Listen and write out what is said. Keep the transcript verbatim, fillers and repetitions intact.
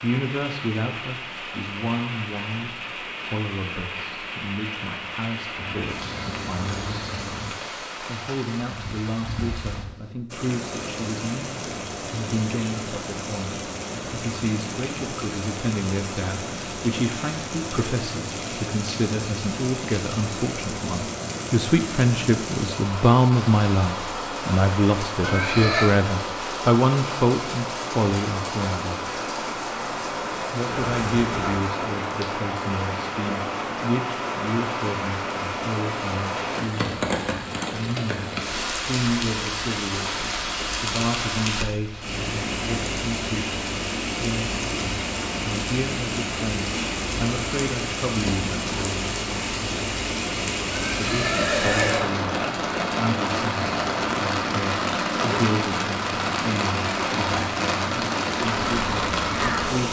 The universe without her is one wide, hollow abyss in which my callous fists can find no resting place. By holding out to the last ditto, nothing proves that she was near. Nothing gains but recoil. He sees Rachel Cook as attending their death, which he frankly professes to consider as an altogether unfortunate one. Your sweet friendship was the balm of my life, and I've lost it, I fear, forever, by one fault and folly after another. What would I give to be restored to the place in your esteem, which, you assured me, was always mine exclusive? And meanwhile, dreaming over the silver waters, the barges in the bay, and the ports and steeples, yes, my dear Edward Friend, I'm afraid I trouble you with my poetry. For this is sorrow for life, idle sighs, I say, a gilded hat, aimless, without aim, and good night, and sweet